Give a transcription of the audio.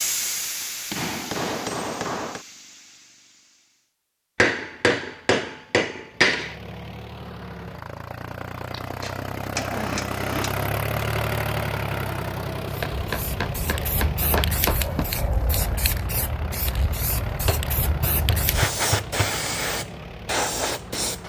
(no speech)